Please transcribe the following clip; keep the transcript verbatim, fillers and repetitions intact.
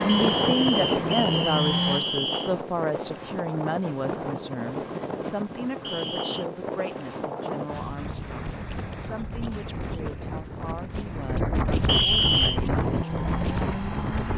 He seemed at the end of our resources so far as securing money was concerned. Something occurred which showed the greatness of General Armstrong, something which proved how far he was above the ordinary manager.